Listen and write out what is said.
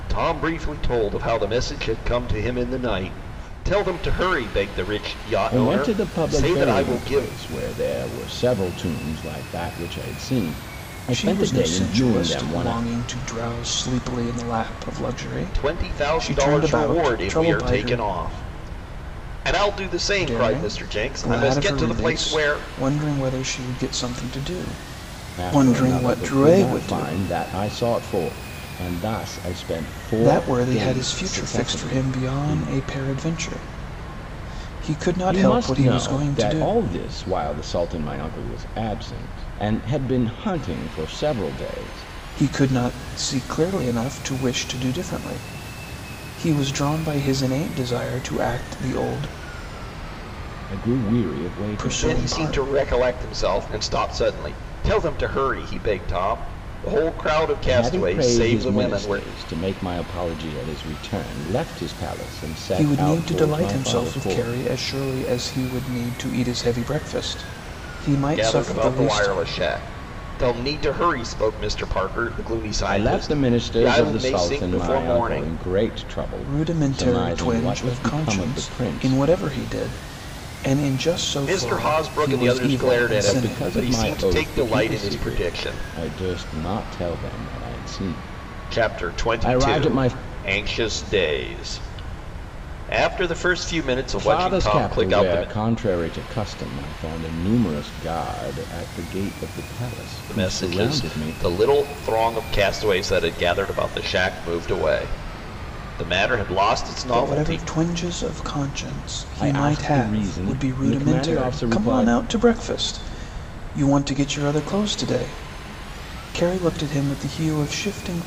Tom briefly told of how the message had come to him in the night. Tell them to hurry, begged the rich yacht owner. I went to the public burial place where there were several tombs like that which I had seen. I spent the day enjoying them one longing to drowse sleepily in the lap of luxury. $20,000 reward if we are taken off. And I'll do the same, cried Mr. Jenks. I must get to the place where... Wondering whether she would get something to do. Wondering what Drouet would find that I sought for. And thus I spent 4 That worthy had his future fixed for him beyond a peradventure. He could not help what he was going to do. All this while the Sultan, my uncle, was absent, and had been hunting for several days. He could not see clearly enough to wish to do differently. He was drawn by his innate desire to act the old. I grew weary of waiting. Then he seemed to recollect himself and stopped suddenly. Tell them to hurry, he begged Tom. The whole crowd of castaways, save the women, were to make my apology at his return, left his palace and set out. He would need to delight himself with Carrie as surely as he would need to eat his heavy breakfast. He might suffer the least. Wireless shack. They'll need to hurry, spoke Mr. Parker, the gloomy scientist. I left the ministers of the Sultan, my uncle, in great trouble, rudimentary twinge of conscience in whatever he did. And in just so far, Mr. Hosbrook and the others glared at him, but he seemed to take delight in his prediction. I durst not tell them what I had seen. Chapter 22. I arrived at my Anxious Days. After the first few minutes of watching Tom click out the... Contrary to custom, I found a numerous guard at the gate of the palace. The messages, the little throng of castaways that had gathered about the shack moved away. The matter had lost its novelty. But whatever twinges of conscience he might have would be rudimentary. Come on out to breakfast. You want to get your other clothes today. Carrie looked at him with the hue of shifting